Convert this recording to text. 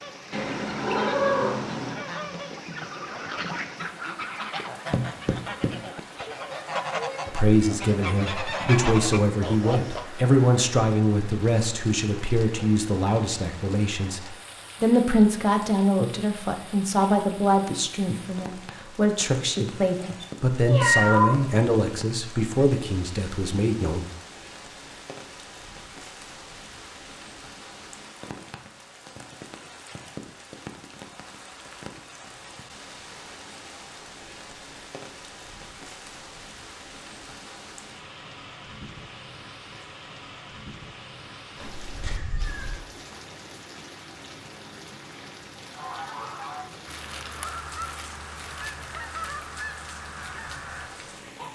Praise is given him, which way soever he would, everyone striving with the rest who should appear to use the loudest acclamations. Then the prince got down and looked at her foot, and saw by the blood that streamed from it what a trick she had played him. But then Salome and Alexis, before the king's death was made known,